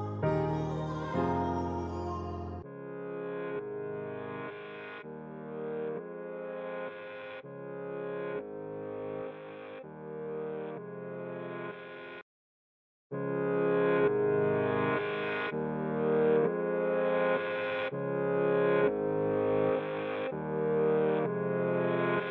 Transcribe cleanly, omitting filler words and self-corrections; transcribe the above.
(no speech)